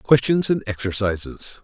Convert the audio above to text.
Questions and exercises.